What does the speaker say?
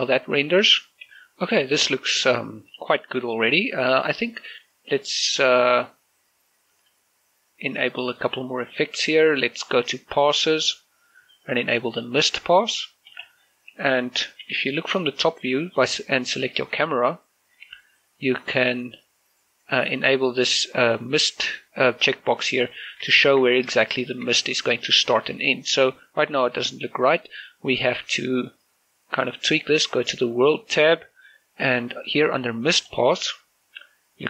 how that renders. Okay, this looks quite good already. I think let's enable a couple more effects here. Let's go to passes and enable the mist pass. And if you look from the top view and select your camera, you can enable this mist checkbox here to show where exactly the mist is going to start and end. So right now it doesn't look right. We have to kind of tweak this. Go to the World tab, and here under Mist Pass, you